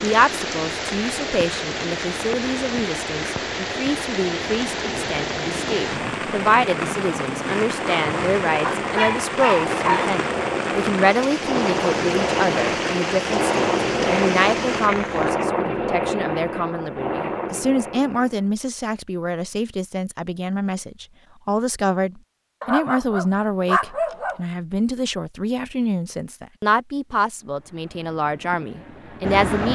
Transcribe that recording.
The obstacles to usurpation and the facilities of resistance increase with the increased extent of the state, provided the citizens understand their rights and are disposed to defend them. They can readily communicate with each other in the different states and unite their common forces for the protection of their common liberty. As soon as Aunt Martha and Mrs. Saxby were at a safe distance, I began my message. All discovered, and Aunt Martha was not awake, and I have been to the shore 3 afternoons since then. It will not be possible to maintain a large army, and as the